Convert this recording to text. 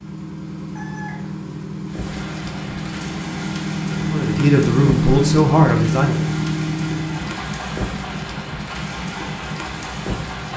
Why the heat of the room pulled so hard on his eyelid.